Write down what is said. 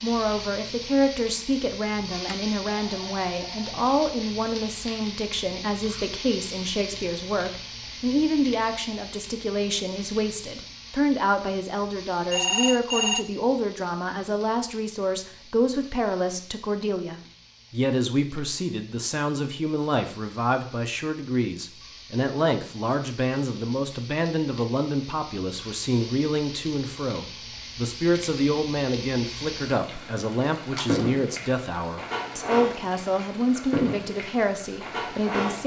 Moreover, if the characters speak at random and in a random way, and all in one and the same diction, as is the case in Shakespeare's work, then even the action of gesticulation is wasted. Turned out by his elder daughters, Lear, according to the older drama, as a last resource, goes with Perillus to Cordelia. Yet as we proceeded, the sounds of human life revived by sure degrees, and at length large bands of the most abandoned of the London populace were seen reeling to and fro. The spirits of the old man again flickered up, as a lamp which is near its death hour. This old castle had once been convicted of heresy, but had been